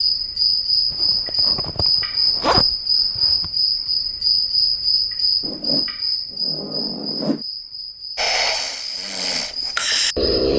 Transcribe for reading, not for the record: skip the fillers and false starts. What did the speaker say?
(no speech)